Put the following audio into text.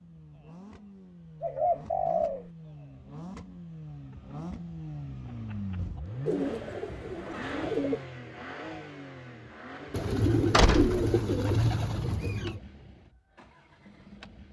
(no speech)